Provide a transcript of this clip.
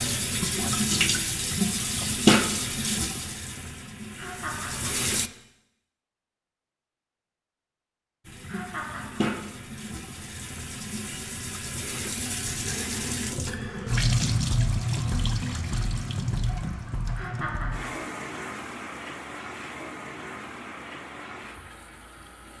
(no speech)